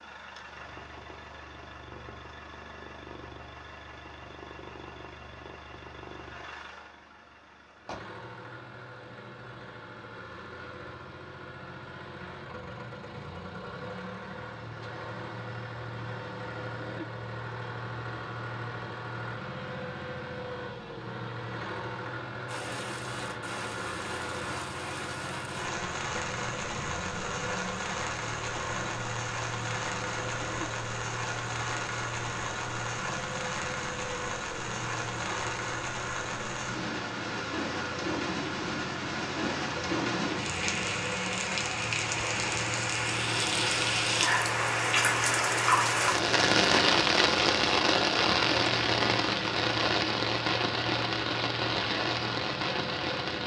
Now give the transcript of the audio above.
(no speech)